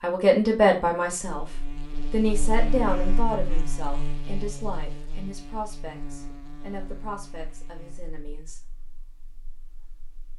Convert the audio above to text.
I will get into bed by myself." Then he sat down and thought of himself and his life and his prospects, and of the prospects of his enemies.